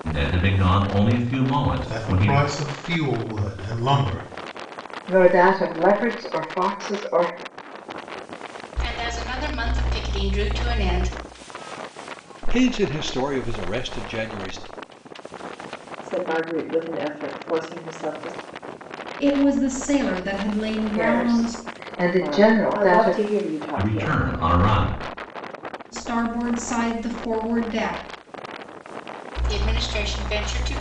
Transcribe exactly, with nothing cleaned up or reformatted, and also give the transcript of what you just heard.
Ed had been gone only a few moments. At the price he... of fuel, wood, and lumber. Nor that of leopards or foxes or... And as another month of picketing drew to an end, Page in his story of his arrest in January, said Marguerite with an effort, forcing herself to... It was the sailor that had lain ground, and in general that of... Return on a run. Starboard side the forward deck. The administration ventured to